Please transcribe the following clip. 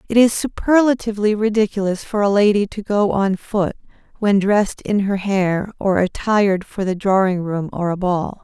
It is superlatively ridiculous for a lady to go on foot when dressed in her hair or attired for the drawing-room or a ball.